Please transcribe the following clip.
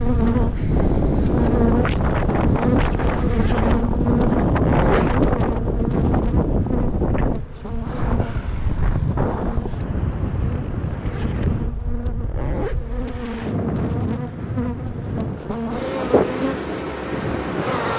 (no speech)